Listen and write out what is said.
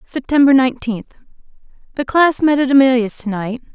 September 19th. The class met at Amelia's tonight,